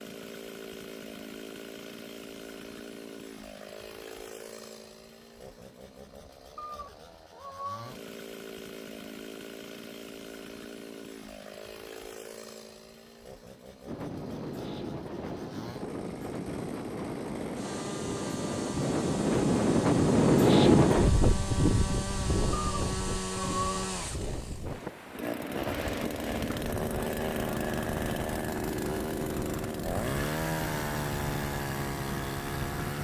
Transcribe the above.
(no speech)